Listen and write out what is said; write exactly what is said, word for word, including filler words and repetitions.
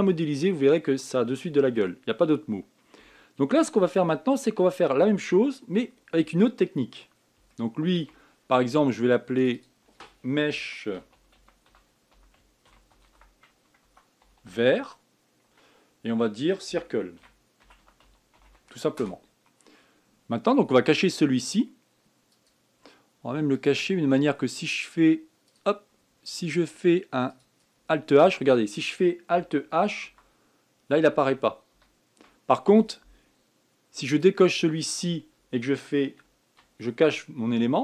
modéliser, vous verrez que ça a de suite de la gueule. Il n'y a pas d'autre mot. Donc là, ce qu'on va faire maintenant, c'est qu'on va faire la même chose, mais avec une autre technique. Donc lui, par exemple, je vais l'appeler mèche vert, et on va dire circle, tout simplement. Maintenant, donc on va cacher celui-ci. On va même le cacher d'une manière que si je fais, hop, si je fais un Alt H, regardez, si je fais Alt H, là il n'apparaît pas. Par contre, si je décoche celui-ci et que je fais, je cache mon élément,